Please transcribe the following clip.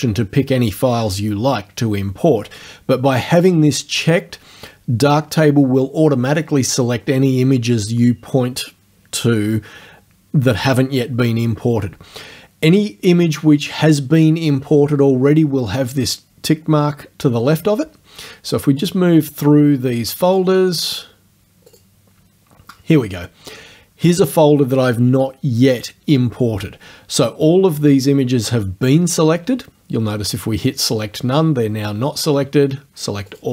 to pick any files you like to import. But by having this checked, Darktable will automatically select any images you point to that haven't yet been imported. Any image which has been imported already will have this tick mark to the left of it. So if we just move through these folders, here we go. Here's a folder that I've not yet imported. So all of these images have been selected. You'll notice if we hit select none, they're now not selected. Select all.